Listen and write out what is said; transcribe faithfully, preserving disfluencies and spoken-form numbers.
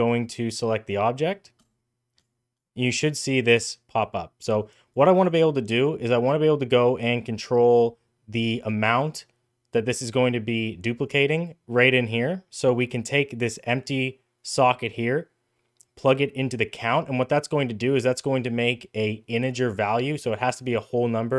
going to select the object, you should see this pop up. So what I want to be able to do is I want to be able to go and control the amount that this is going to be duplicating right in here. So we can take this empty socket here, plug it into the count. And what that's going to do is that's going to make a integer value. So it has to be a whole number